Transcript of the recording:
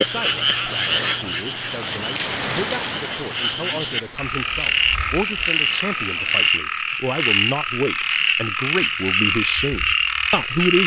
Silence, who, said tonight, go back to the court and tell Arthur to come himself, or to send a champion to fight me, or I will not wait, and great will be his shame. Not who it is.